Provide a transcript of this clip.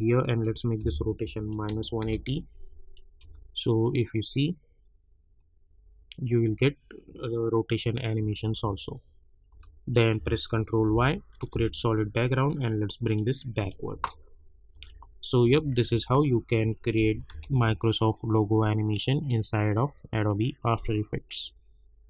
here, and let's make this rotation minus 180. So if you see, you will get rotation animations also. Then press Ctrl Y to create solid background, and let's bring this backward. So yep, this is how you can create Microsoft logo animation inside of Adobe After Effects.